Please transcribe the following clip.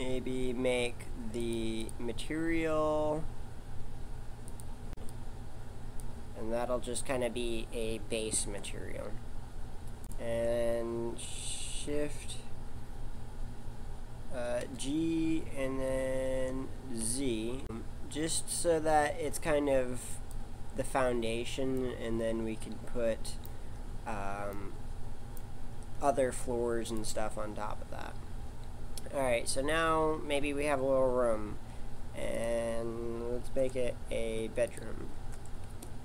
maybe make the material, and that'll just kind of be a base material. And shift G and then Z, just so that it's kind of the foundation, and then we can put other floors and stuff on top of that. Alright, so now maybe we have a little room, and let's make it a bedroom.